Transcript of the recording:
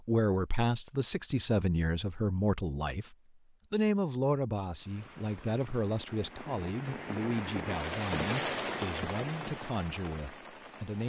where we're past the 67 years of her mortal life, the name of Laura Bassi, like that of her illustrious colleague, Luigi Galvani, is one to conjure with, and a name